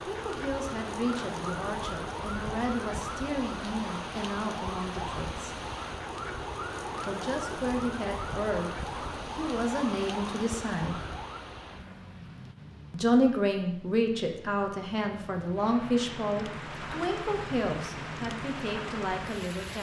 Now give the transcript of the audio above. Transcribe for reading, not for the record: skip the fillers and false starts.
Hippogrius had reached the orchard, and the red was steering in and out among the trees. But just where he had erred, he was unable to decide. Johnny Green reached out a hand for the long fishpole. Twinkleheels had behaved like a little cat.